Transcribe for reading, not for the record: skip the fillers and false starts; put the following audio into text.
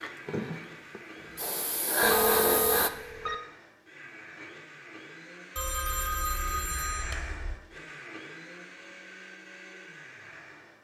(no speech)